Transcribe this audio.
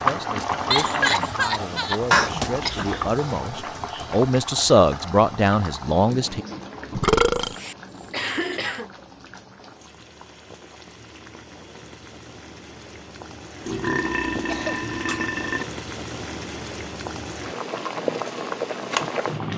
First, Mr. Fish and the boy were stretched to the uttermost. Old Mr. Suggs brought down his longest hair.